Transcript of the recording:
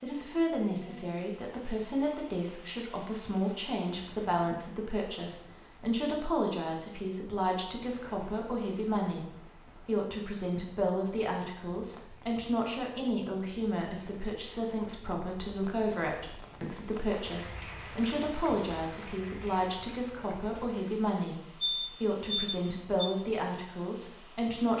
It is further necessary that the person at the desk should offer small change for the balance of the purchase, and should apologize if he is obliged to give copper or heavy money. He ought to present a bill of the articles, and not show any ill humour if the purchaser thinks proper to look over it, of the purchase, and should apologize if he is obliged to give copper or heavy money. He ought to present a bill of the articles, and not